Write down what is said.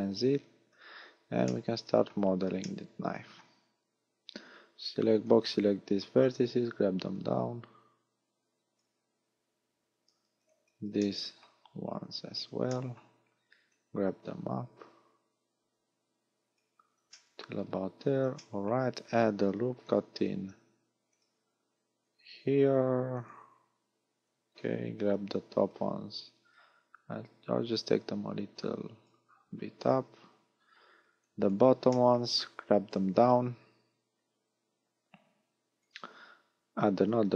zip, and we can start modeling the knife. Select box, select these vertices, grab them down, these ones as well, grab them up till about there. Alright, add the loop cut in here. Okay, grab the top ones. I'll just take them a little bit up. The bottom ones, grab them down. Add another